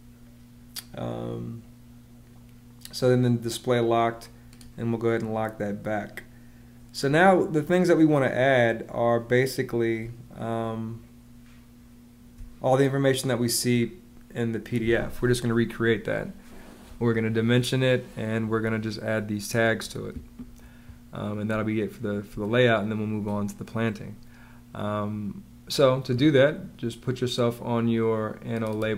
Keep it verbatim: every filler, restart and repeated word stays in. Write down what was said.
Um, so then the display locked, and we'll go ahead and lock that back. So now the things that we want to add are basically um, all the information that we see in the P D F. We're just going to recreate that. We're going to dimension it, and we're going to just add these tags to it. Um, and that'll be it for the, for the layout, and then we'll move on to the planting. Um, so to do that, just put yourself on your Anno label.